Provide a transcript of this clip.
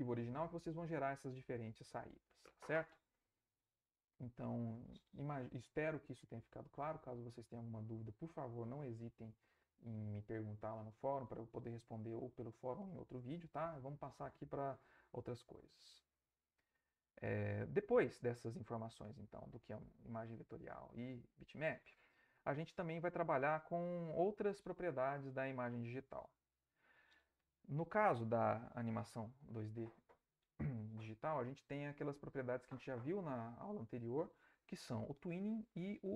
original que vocês vão gerar essas diferentes saídas, certo? Então, espero que isso tenha ficado claro. Caso vocês tenham alguma dúvida, por favor, não hesitem em me perguntar lá no fórum, para eu poder responder ou pelo fórum ou em outro vídeo, tá? Vamos passar aqui para outras coisas. Depois dessas informações, então, do que é uma imagem vetorial e bitmap, a gente também vai trabalhar com outras propriedades da imagem digital. No caso da animação 2D digital, a gente tem aquelas propriedades que a gente já viu na aula anterior, que são o twinning e o